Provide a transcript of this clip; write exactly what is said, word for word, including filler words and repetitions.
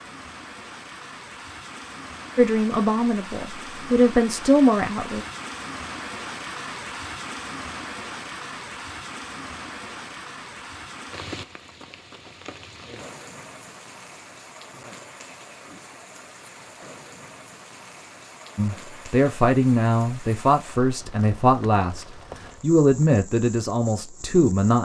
Her dream abominable, he would have been still more outraged. They are fighting now. They fought first and they fought last. You will admit that it is almost too monotonous.